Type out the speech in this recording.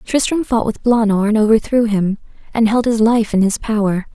Tristram fought with Blaanor and overthrew him, and held his life in his power.